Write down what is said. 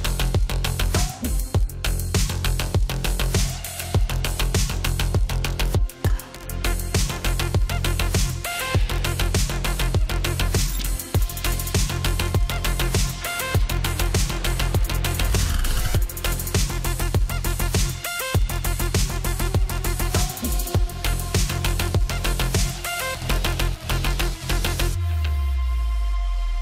(no speech)